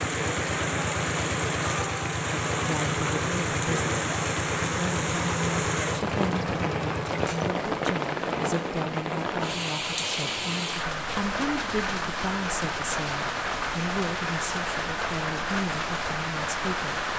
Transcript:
Exactly. I agree with that. She can do a good job zip-tying her body after the shopping incident. Sometimes good guys say the same. In a world where social equality means becoming unspoken,